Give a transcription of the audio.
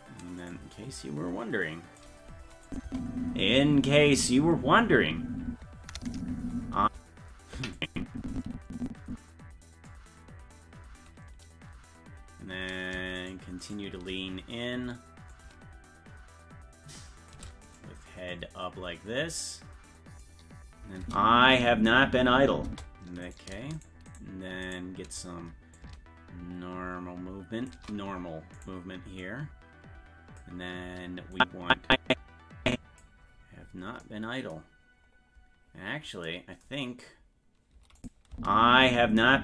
And then, in case you were wondering, and then continue to lean in with head up like this. And then I have not been idle. Okay, and then get some normal movement here. And then we want have not been idle. Actually, I think I have not